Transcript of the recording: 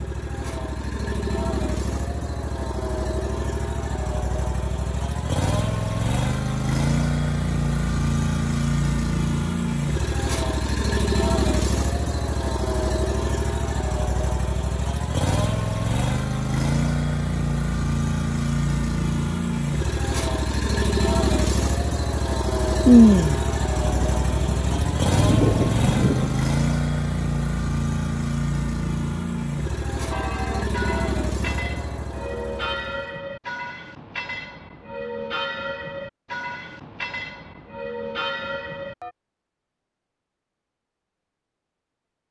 (no speech)